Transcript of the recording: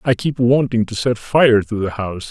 I keep wanting to set fire to the house.